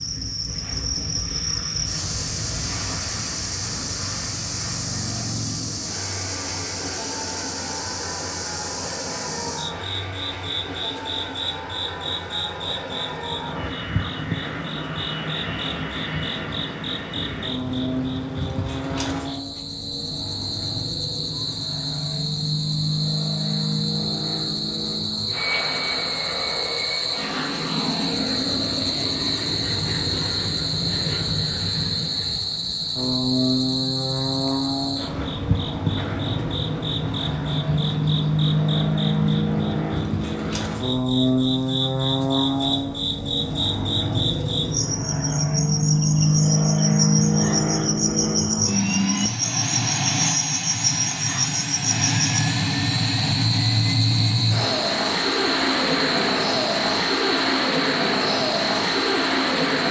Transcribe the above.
(no speech)